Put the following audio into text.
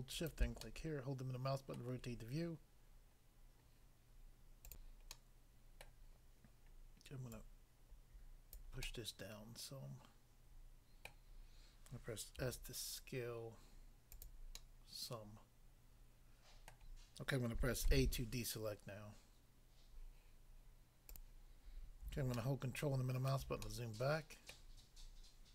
Shift and click here, hold them in the mouse button to rotate the view. I'm going to push this down some. I'm going to press S to scale some. Okay, I'm going to press A to deselect now. Okay, I'm going to hold Control and the middle mouse button to zoom back.